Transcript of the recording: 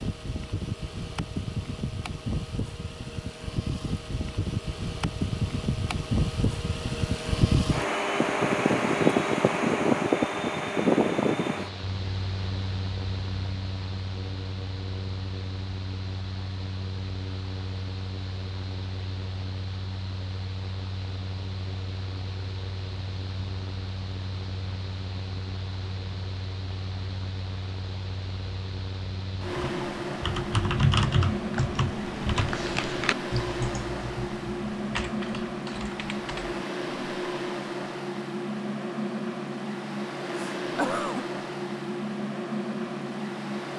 (no speech)